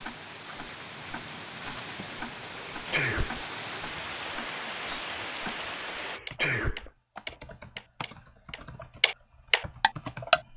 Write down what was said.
(no speech)